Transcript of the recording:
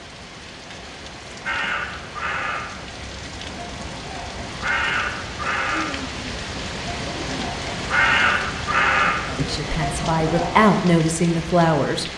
It should pass by without noticing the flowers.